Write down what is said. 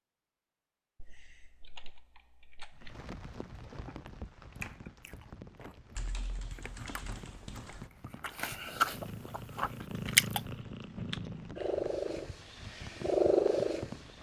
(no speech)